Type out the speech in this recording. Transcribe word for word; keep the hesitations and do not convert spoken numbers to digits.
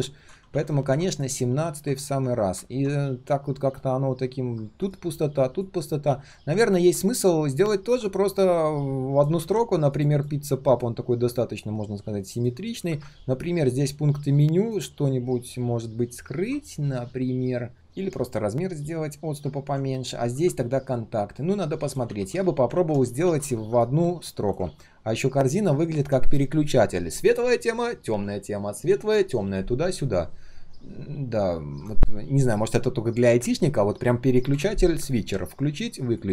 Поэтому, конечно, семнадцатый в самый раз. И так вот как-то оно таким, тут пустота, тут пустота. Наверное, есть смысл сделать тоже просто в одну строку. Например, Pizza Pub, он такой достаточно, можно сказать, симметричный. Например, здесь пункты меню, что-нибудь может быть скрыть, например. Или просто размер сделать отступа поменьше. А здесь тогда контакты. Ну, надо посмотреть. Я бы попробовал сделать в одну строку. А еще корзина выглядит как переключатель. Светлая тема, темная тема, светлая, темная, туда-сюда. Да, вот, не знаю, может это только для айтишника. Вот прям переключатель свитчеров. Включить, выключить.